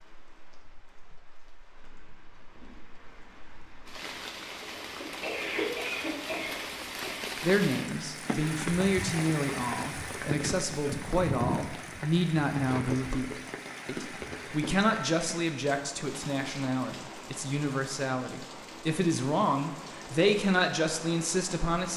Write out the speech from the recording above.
Their names, being familiar to nearly all, and accessible to quite all, need not now be repeated. We cannot justly object to its nationality, its universality. If it is wrong, they cannot justly insist upon its